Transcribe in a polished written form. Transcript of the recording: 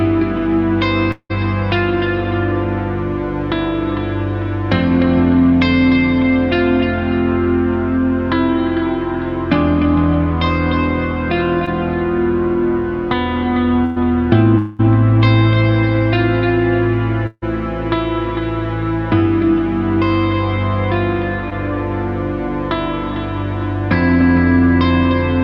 (no speech)